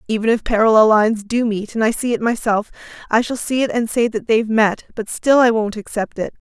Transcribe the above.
Even if parallel lines do meet, and I see it myself, I shall see it and say that they've met, but still I won't accept it.